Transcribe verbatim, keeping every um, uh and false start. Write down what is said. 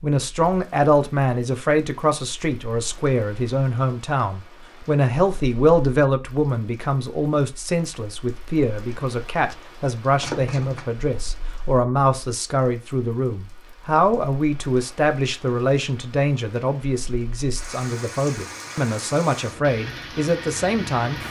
When a strong adult man is afraid to cross a street or a square of his own hometown, when a healthy, well-developed woman becomes almost senseless with fear because a cat has brushed the hem of her dress or a mouse has scurried through the room, how are we to establish the relation to danger that obviously exists under the phobia? Women are so much afraid is at the same time